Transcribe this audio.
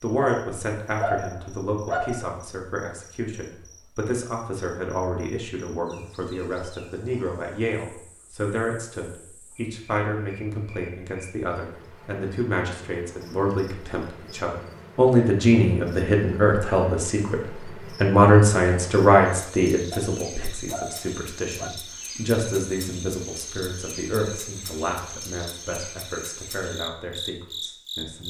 The warrant was sent after him to the local peace officer for execution, but this officer had already issued a warrant for the arrest of the Negro at Yale, so there it stood, each fighter making complaint against the other, and the two magistrates in lordly contempt of each other. Only the genie of the hidden earth held this secret, and modern science derides the invisible pixies of superstition, just as these invisible spirits of the earth seem to laugh at man's best efforts to ferret out their secrets.